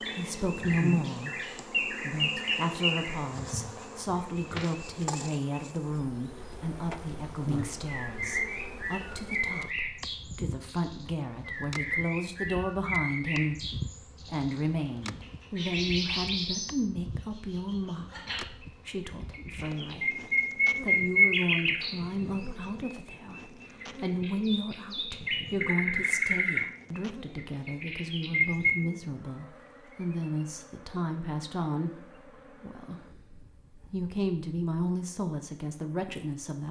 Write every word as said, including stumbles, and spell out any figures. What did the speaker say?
He spoke no more, but after a pause, softly groped his way out of the room and up the echoing stairs, up to the top, to the front garret where he closed the door behind him and remained. Then you hadn't better make up your mind, she told him firmly, that you were going to climb up out of there, and when you're out, you're going to stay. We drifted together because we were both miserable, and then as the time passed on, well, you came to be my only solace against the wretchedness of that